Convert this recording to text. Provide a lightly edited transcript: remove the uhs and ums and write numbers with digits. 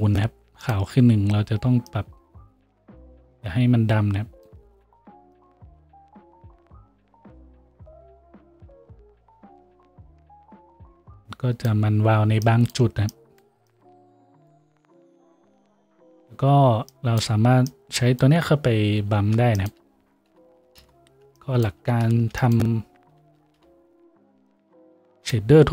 นนะครับขาวคือ1เราจะต้องปรับอย่าให้มันดำนะครับก็จะมันวาวในบางจุดนะครับก็เราสามารถใช้ตัวนี้เข้าไปบัมได้นะครับก็หลักการทำเชดเดอร์